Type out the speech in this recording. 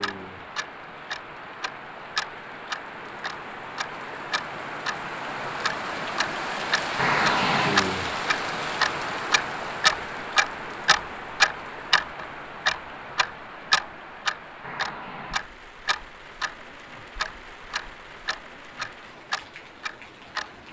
(no speech)